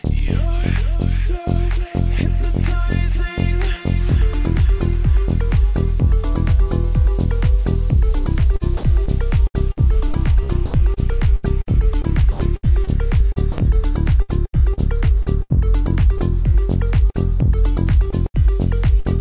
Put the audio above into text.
(no speech)